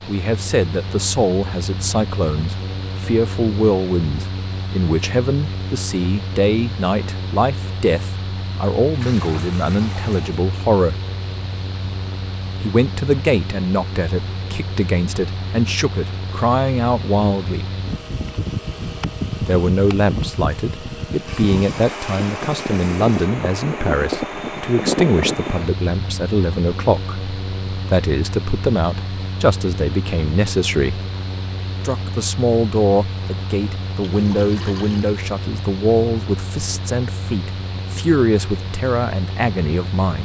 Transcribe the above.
We have said that the soul has its cyclones, fearful whirlwinds, in which heaven, the sea, day, night, life, death, are all mingled in unintelligible horror. He went to the gate and knocked at it, kicked against it, and shook it, crying out wildly. There were no lamps lighted, it being at that time the custom in London, as in Paris, to extinguish the public lamps at 11 o'clock, that is, to put them out just as they became necessary. Struck the small door, the gate, the windows, the window shutters, the walls, with fists and feet, furious with terror and agony of mind.